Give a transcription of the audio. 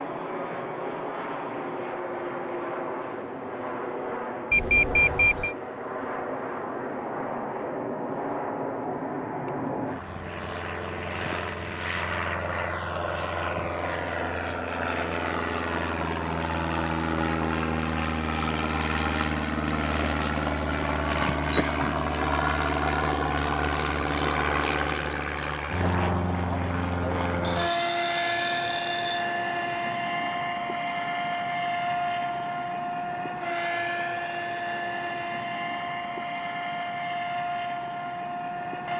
(no speech)